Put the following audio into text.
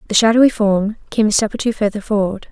The shadowy form came a step or two further forward.